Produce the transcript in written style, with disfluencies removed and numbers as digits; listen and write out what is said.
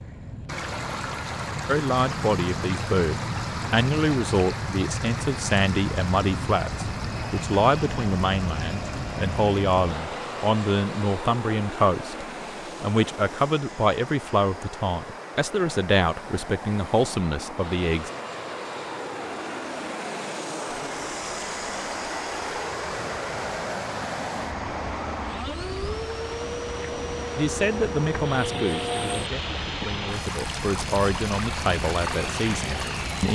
A very large body of these birds annually resort to the extensive sandy and muddy flats which lie between the mainland and Holy Island on the Northumbrian coast, and which are covered by every flow of the tide, as there is a doubt respecting the wholesomeness of the eggs. It is said that the Michaelmas goose is indebted to Queen Elizabeth for its origin on the table at that season.